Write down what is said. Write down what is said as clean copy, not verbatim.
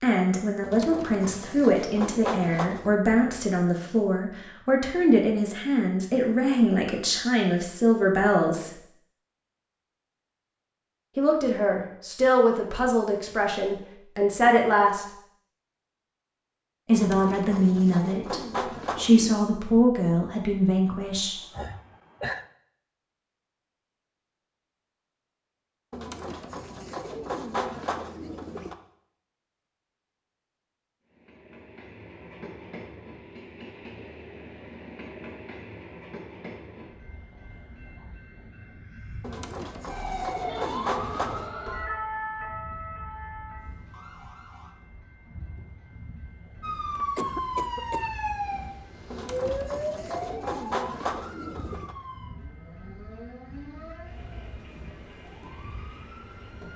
and when the little prince threw it into the air, or bounced it on the floor, or turned it in his hands, it rang like a chime of silver bells. He looked at her, still with a puzzled expression, and said at last, Isabel read the meaning of it. She saw the poor girl had been vanquished.